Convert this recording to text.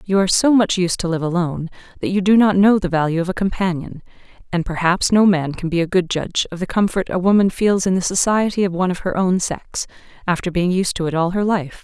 You are so much used to live alone that you do not know the value of a companion, and perhaps no man can be a good judge of the comfort a woman feels in the society of one of her own sex, after being used to it all her life.